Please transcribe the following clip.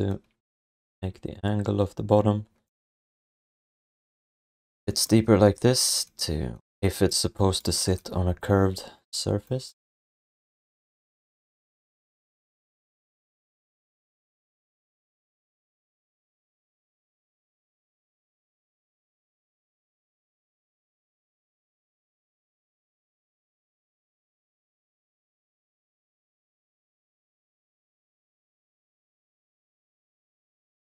to make the angle of the bottom a bit steeper like this, to if it's supposed to sit on a curved surface.